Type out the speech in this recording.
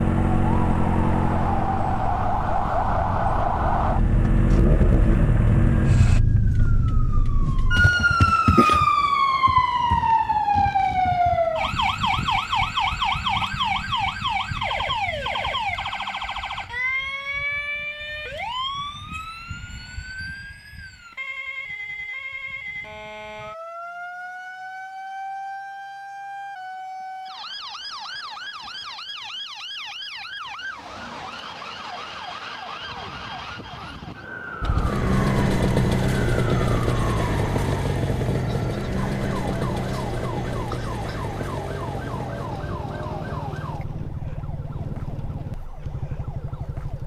(no speech)